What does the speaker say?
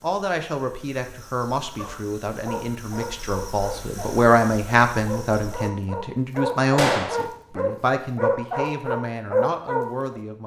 All that I shall repeat after her must be true without any intermixture of falsehood, but where I may happen, without intending it, to introduce my own conceit, if I can but behave in a manner not unworthy of my